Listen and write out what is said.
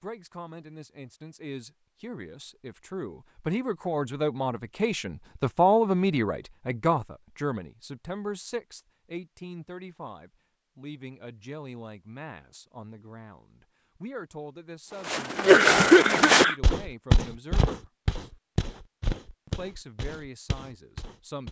Brake's comment in this instance is curious, if true, but he records without modification the fall of a meteorite at Gotha, Germany, September 6, 1835, leaving a jelly-like mass on the ground. We are told that this substance was feet away from an observer. Flakes of various sizes, some